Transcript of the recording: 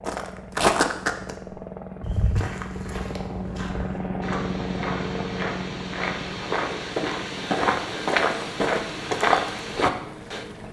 (no speech)